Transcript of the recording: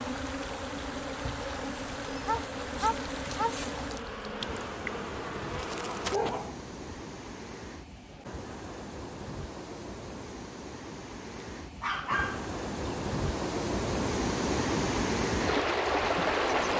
(no speech)